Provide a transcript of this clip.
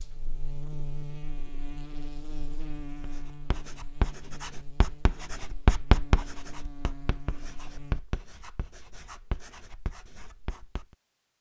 (no speech)